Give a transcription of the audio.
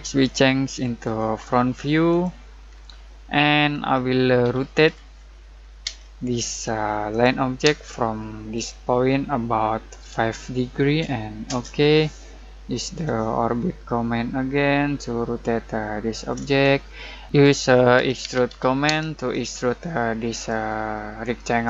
we change into front view, and I will rotate this line object from this point about 5 degrees, and okay, use the orbit command again to rotate this object. Use extrude command to extrude this rectangle